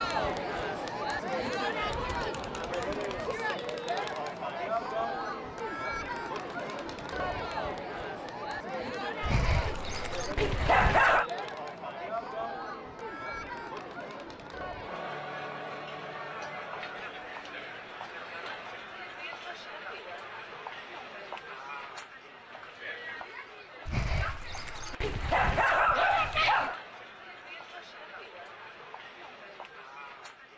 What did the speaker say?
(no speech)